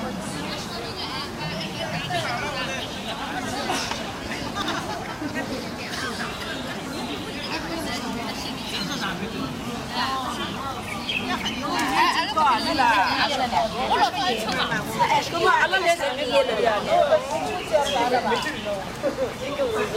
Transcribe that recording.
(no speech)